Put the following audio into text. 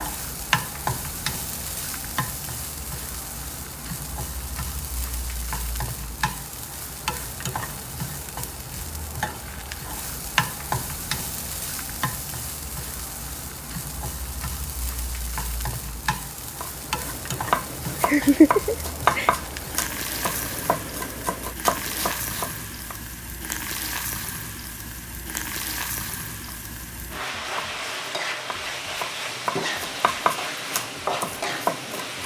(no speech)